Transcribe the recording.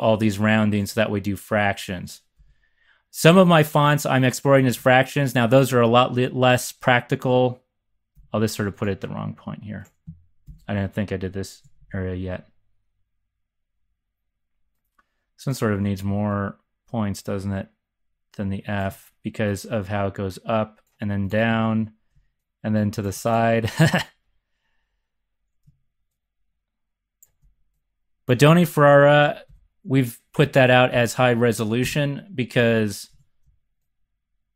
all these roundings so that we do fractions. Some of my fonts I'm exporting as fractions. Now those are a lot less practical. I'll just sort of put it at the wrong point here. I don't think I did this area yet. This one sort of needs more points, doesn't it, than the F, because of how it goes up and then down and then to the side. But Doni Ferrara, we've put that out as high resolution because